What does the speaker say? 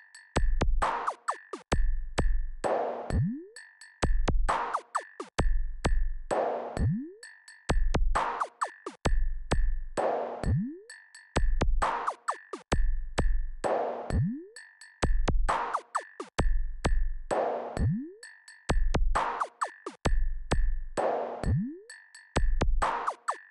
(no speech)